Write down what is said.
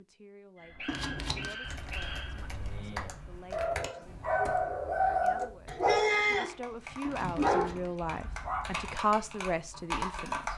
material label. The label, which is important. In other words, to bestow a few hours in real life and to cast the rest to the infinite.